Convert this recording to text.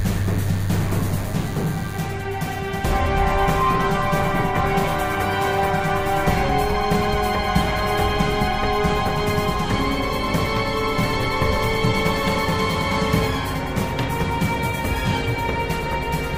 (no speech)